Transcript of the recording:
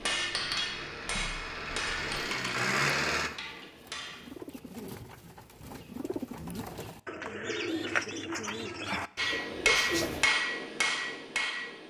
(no speech)